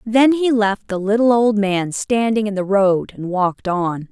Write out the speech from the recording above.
Then he left the little old man standing in the road and walked on.